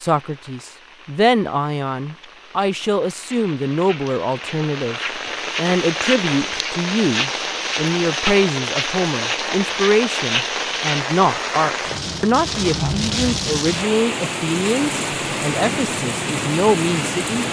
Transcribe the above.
Socrates: Then, Ion, I shall assume the nobler alternative, and attribute to you the mere praises of Homer, inspiration, and not art. For not the Ephesians originally Athenians, and Ephesus is no mean city,